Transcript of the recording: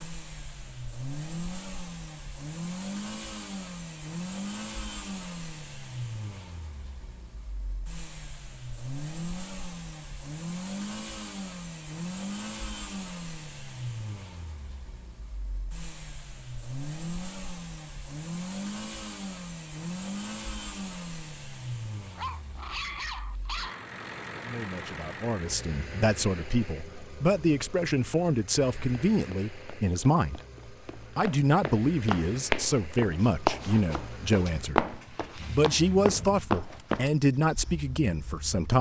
Ormiston, that sort of people, but the expression formed itself conveniently in his mind. "I do not believe he is, so very much, you know," Joe answered. But she was thoughtful and did not speak again for some time.